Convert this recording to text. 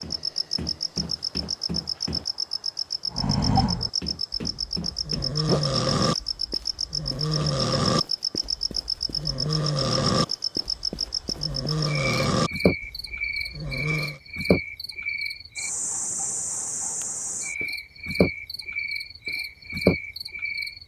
(no speech)